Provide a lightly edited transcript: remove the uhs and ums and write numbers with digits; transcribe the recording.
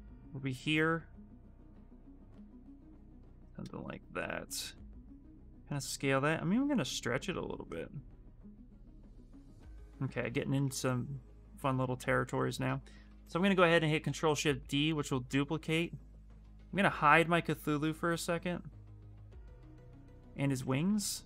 We'll be here. Something like that. Kind of scale that. I mean, I'm going to stretch it a little bit. Okay, getting into some fun little territories now. So I'm going to go ahead and hit Control-Shift-D, which will duplicate. I'm going to hide my Cthulhu for a second. And his wings.